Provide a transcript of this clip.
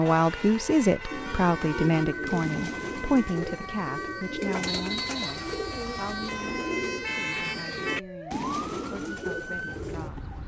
wild goose is it?" proudly demanded Corny, pointing to the cat, which now lay on the grass, while he leaned against a tree beside the clearing, where he felt ready to drop.